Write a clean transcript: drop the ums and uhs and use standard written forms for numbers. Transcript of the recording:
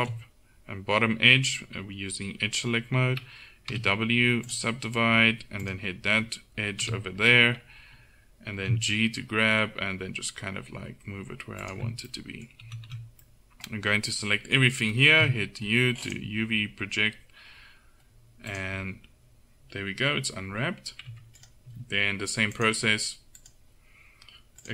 top and bottom edge. We're using edge select mode. Hit W, subdivide, and then hit that edge over there, and then G to grab, and then just kind of like move it where I want it to be. I'm going to select everything here, hit U to UV project, and there we go, it's unwrapped. Then the same process,